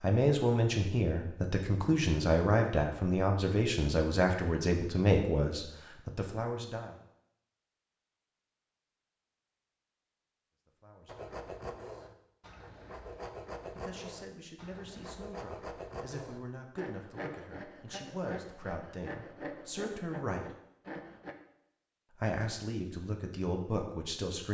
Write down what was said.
I may as well mention here that the conclusions I arrived at from the observations I was afterwards able to make was, that the flowers die. Because she said we should never see Snowdrop, as if we were not good enough to look at her, and she was, the proud thing. Served her right. I asked leave to look at the old book which still screened